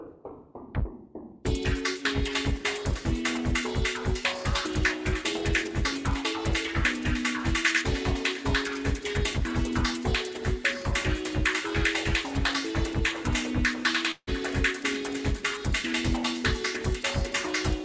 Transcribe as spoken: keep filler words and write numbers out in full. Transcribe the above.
(no speech)